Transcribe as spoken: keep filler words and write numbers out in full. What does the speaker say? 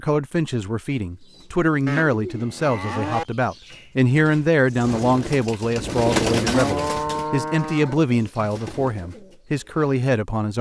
colored finches were feeding, twittering merrily to themselves as they hopped about. And here and there down the long tables lay a sprawled belated reveler, his empty oblivion file before him, his curly head upon his arm.